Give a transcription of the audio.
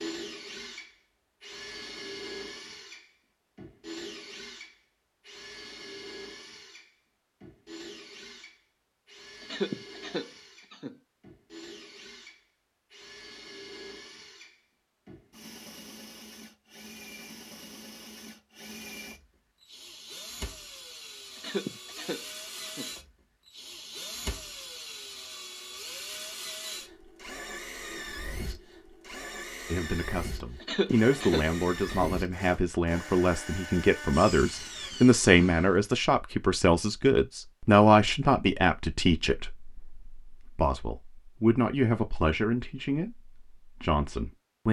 They have been accustomed. He knows the landlord does not let him have his land for less than he can get from others, in the same manner as the shopkeeper sells his goods. Now I should not be apt to teach it. Boswell. Would not you have a pleasure in teaching it? Johnson.